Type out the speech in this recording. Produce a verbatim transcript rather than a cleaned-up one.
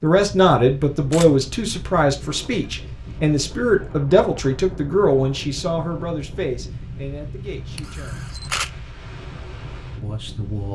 The rest nodded, but the boy was too surprised for speech, and the spirit of deviltry took the girl when she saw her brother's face, and at the gate she turned. Watch the wall.